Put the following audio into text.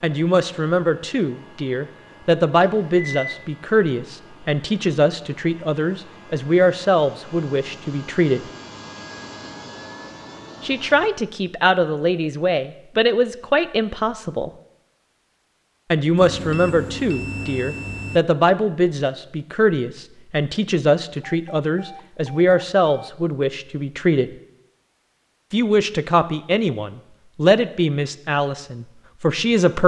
And you must remember too, dear, that the Bible bids us be courteous and teaches us to treat others as we ourselves would wish to be treated. She tried to keep out of the lady's way, but it was quite impossible. And you must remember too, dear, that the Bible bids us be courteous and teaches us to treat others as we ourselves would wish to be treated. If you wish to copy anyone, let it be Miss Allison, for she is a